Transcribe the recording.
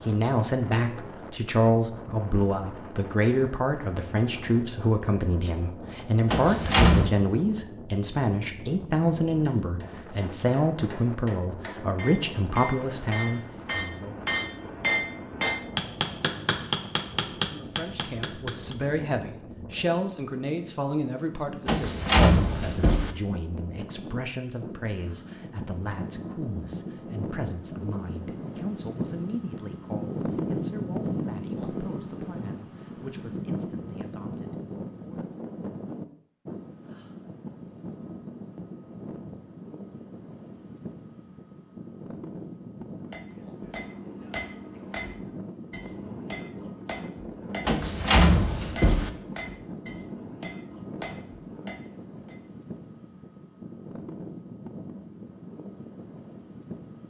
He now sent back to Charles of Blois the greater part of the French troops who accompanied him, and embarked with the Genoese and Spanish, 8,000 in number, and sailed to Quimperle, a rich and populous town. The French camp was very heavy, shells and grenades falling in every part of the city. All present joined in expressions of praise at the lad's coolness and presence of mind. Council was immediately called, and Sir Walter Manny proposed a plan, which was instantly adopted.